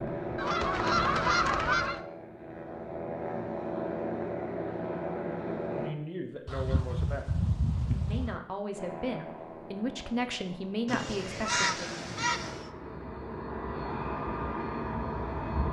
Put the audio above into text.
He knew that no one was about. It may not always have been, in which connection he may not be expected to.